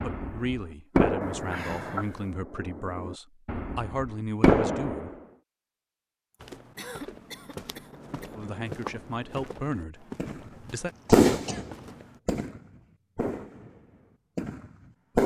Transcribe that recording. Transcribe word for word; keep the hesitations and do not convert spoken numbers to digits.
But really, added Miss Randolph, wrinkling her pretty brows, I hardly knew what I was doing. The handkerchief might help Bernard. Is that...